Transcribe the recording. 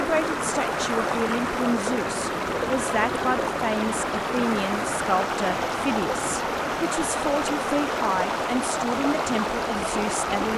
celebrated statue of the Olympian Zeus was that by the famous Athenian sculptor Phidias, which was 40 feet high and stood in the temple of Zeus at